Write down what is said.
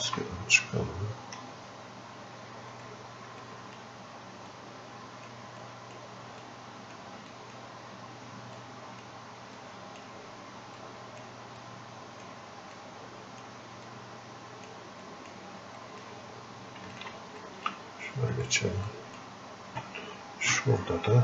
Let's get much better. Şöyle geçelim. Şurada da